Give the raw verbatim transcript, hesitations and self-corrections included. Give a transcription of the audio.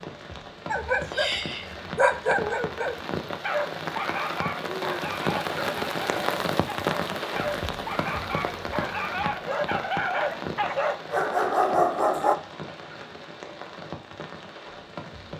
(no speech)